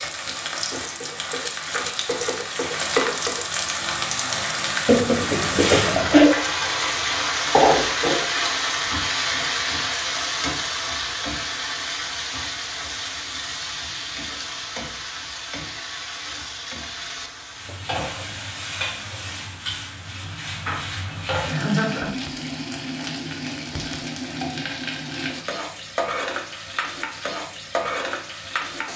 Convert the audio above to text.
(no speech)